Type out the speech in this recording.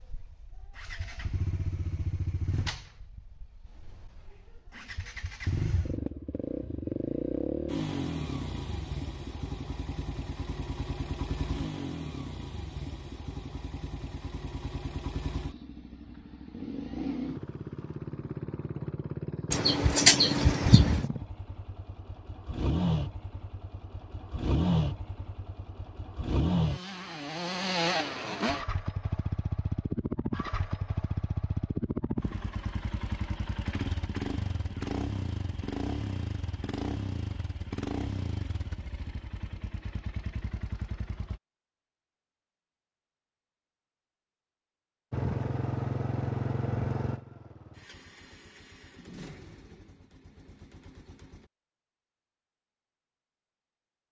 (no speech)